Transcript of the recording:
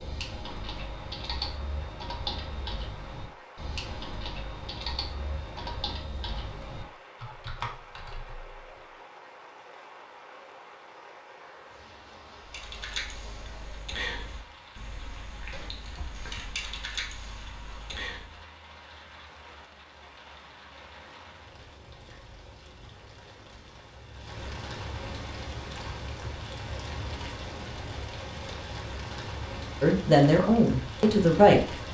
than their own. To the right,